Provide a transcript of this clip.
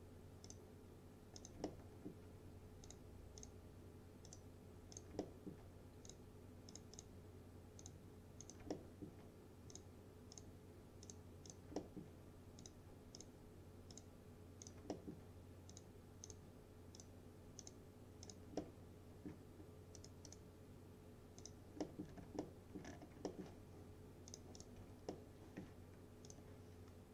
(no speech)